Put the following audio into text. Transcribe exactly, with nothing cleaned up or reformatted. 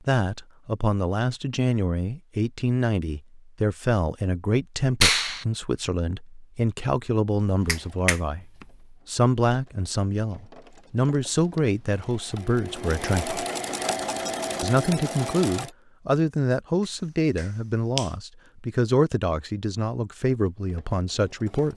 that, upon the last of January, eighteen ninety, there fell in a great tempest in Switzerland incalculable numbers of larvae, some black and some yellow, numbers so great that hosts of birds were attracted. There's nothing to conclude other than that hosts of data have been lost because orthodoxy does not look favorably upon such reports.